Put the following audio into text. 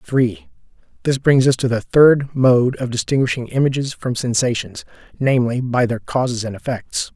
3. This brings us to the third mode of distinguishing images from sensations, namely by their causes and effects.